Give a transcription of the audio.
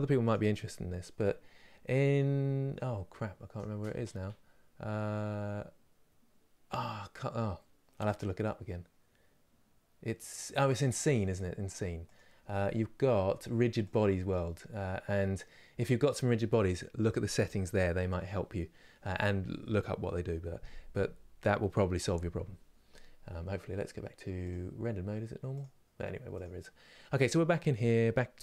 Other people might be interested in this, but in... oh crap, I can't remember where it is now. I'll have to look it up again. It's in Scene, isn't it? In Scene. You've got Rigid Bodies World, and if you've got some rigid bodies, look at the settings there. They might help you, and look up what they do, but that will probably solve your problem. Hopefully. Let's go back to rendered mode. Is it normal? But anyway, whatever it is. Okay, so we're back in here, back